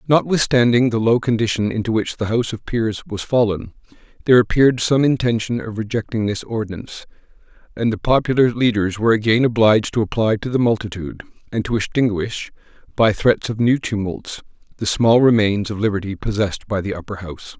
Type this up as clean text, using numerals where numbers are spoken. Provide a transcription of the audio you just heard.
Notwithstanding the low condition into which the House of Peers was fallen, there appeared some intention of rejecting this ordinance, and the popular leaders were again obliged to apply to the multitude, and to extinguish, by threats of new tumults, the small remains of liberty possessed by the Upper House.